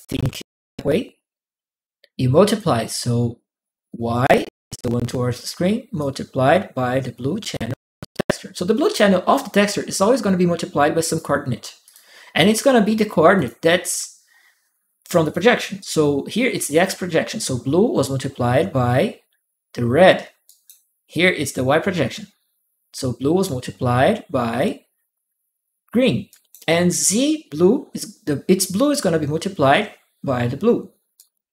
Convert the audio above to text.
think that way, you multiply. So y is the one towards the screen multiplied by the blue channel texture. So the blue channel of the texture is always going to be multiplied by some coordinate. And it's going to be the coordinate that's from the projection. So here it's the x projection. So blue was multiplied by the red. Here it's the y projection. So blue was multiplied by green. And z blue is blue is going to be multiplied by the blue.